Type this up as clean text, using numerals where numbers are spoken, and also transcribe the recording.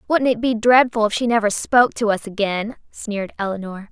Wouldn't it be dreadful if she never spoke to us again?" sneered Eleanor.